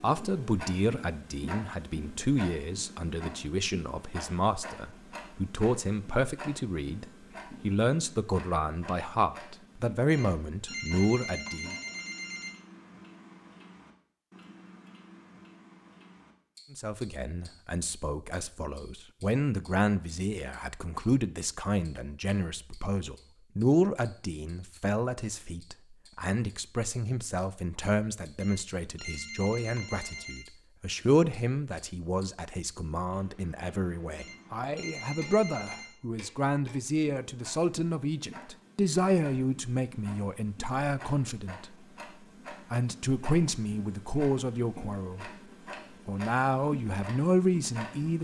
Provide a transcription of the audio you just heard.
After Budīr ad-Din had been 2 years under the tuition of his master, who taught him perfectly to read, he learns the Quran by heart. That very moment, Nur ad-Din himself again and spoke as follows. When the Grand Vizier had concluded this kind and generous proposal, Nur ad-Din fell at his feet, and expressing himself in terms that demonstrated his joy and gratitude, assured him that he was at his command in every way. I have a brother who is Grand Vizier to the Sultan of Egypt. Desire you to make me your entire confidant, and to acquaint me with the cause of your quarrel. For now you have no reason either